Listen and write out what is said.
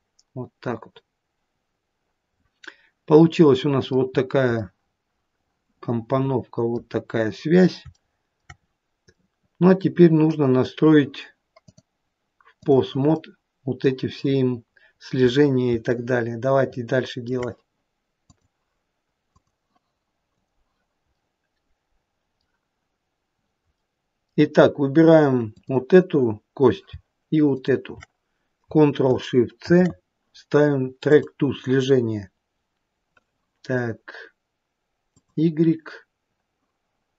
Вот так вот. Получилась у нас вот такая компоновка, вот такая связь. Ну а теперь нужно настроить в POS мод вот эти все им слежения и так далее. Давайте дальше делать. Итак, выбираем вот эту кость и вот эту. Ctrl-Shift-C. Ставим Track to слежение. Так. Y.